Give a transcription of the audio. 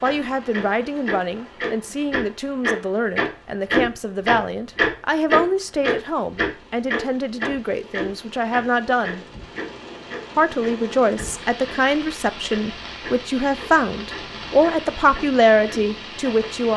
While you have been riding and running, and seeing the tombs of the learned, and the camps of the valiant, I have only stayed at home, and intended to do great things which I have not done. Heartily rejoice at the kind reception which you have found, or at the popularity to which you